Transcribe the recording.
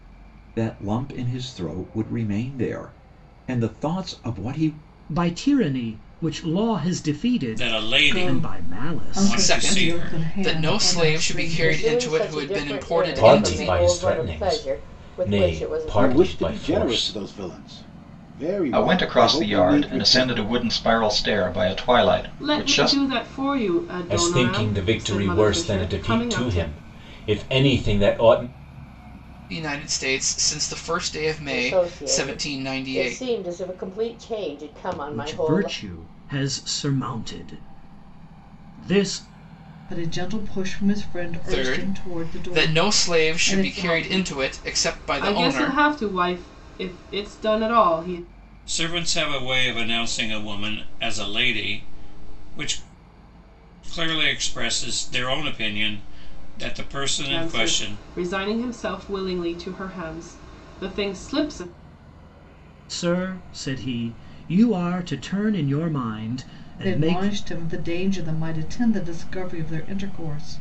that lump in his throat would remain there, and the thoughts of what he... By tyranny, which law has defeated, that a lady, and by malice, second, that no slave should be carried into it who had been imported into the... by his threatenings, nay, partly by force. Those villains. I went across the yard and ascended a wooden spiral stair by a twilight, which just... Let me do that for you, Adonai, as thinking the victory worse than a defeat to him, if anything that ought... The United States since the first day of May, 1798. It seemed as if a complete change had come on my whole... virtue has surmounted. This... But a gentle push from his friend urged him toward the door. That no slave should be carried into it except by the owner. I guess you'll have to, wife, if it's done at all. Servants have a way of announcing a woman as a lady, which clearly expresses their own opinion that the person in question... resigning himself willingly to her hands, the thing slips... Sir, said he, you are to turn in your mind... They admonished him of the danger that might attend the discovery of their intercourse.